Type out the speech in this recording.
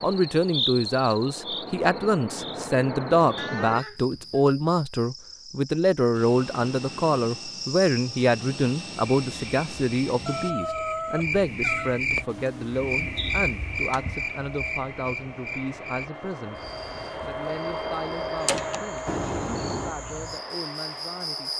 On returning to his house, he at once sent the dog back to its old master with a letter rolled under the collar wherein he had written about the sagacity of the beast and begged his friend to forget the loan and to accept another 5,000 rupees as a present. But many of Tyler's Baba's friends considered the old man's vanity